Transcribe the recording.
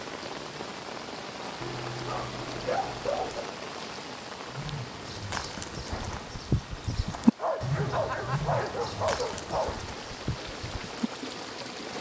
(no speech)